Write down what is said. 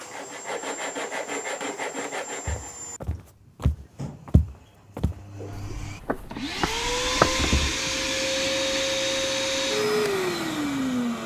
(no speech)